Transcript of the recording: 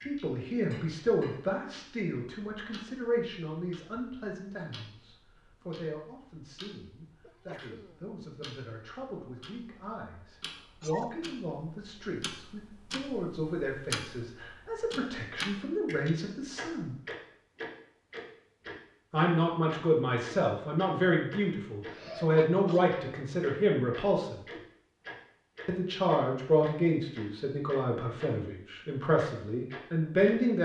People here bestow a vast deal too much consideration on these unpleasant animals, for they are often seen, that is, those of them that are troubled with weak eyes, walking along the streets with boards over their faces as a protection from the rays of the sun. I'm not much good myself. I'm not very beautiful, so I had no right to consider him repulsive. "The charge brought against you," said Nikolai Parfenovitch, impressively, and bending down